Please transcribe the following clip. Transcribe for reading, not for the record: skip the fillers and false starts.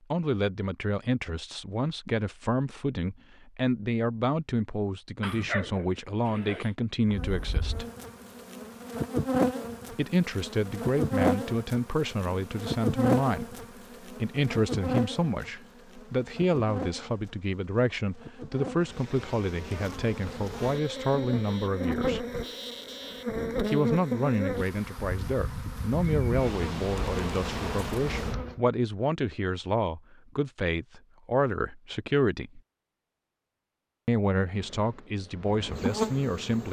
Only let the material interests once get a firm footing, and they are bound to impose the conditions on which alone they can continue to exist. It interested the great man to attend personally to the San Tome mine. It interested him so much that he allowed this hobby to give a direction to the first complete holiday he had taken for quite a startling number of years. He was not running a great enterprise there, no mere railway board or industrial corporation. What is wanted here is law, good faith, order, security. Whether his talk is the voice of destiny or simply